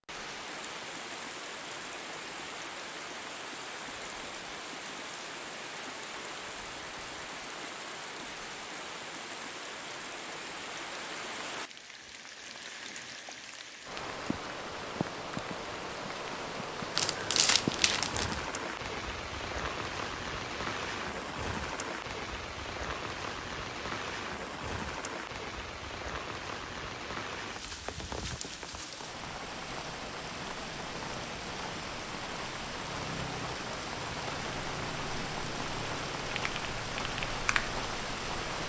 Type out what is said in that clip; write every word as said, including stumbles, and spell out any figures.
(no speech)